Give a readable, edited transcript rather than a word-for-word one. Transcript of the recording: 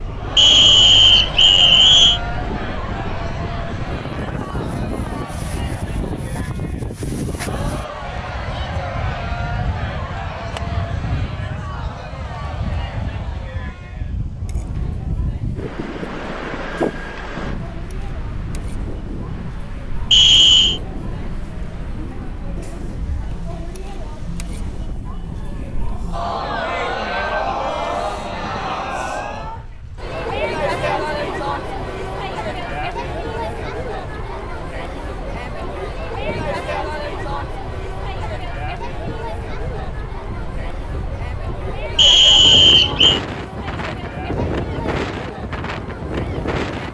(no speech)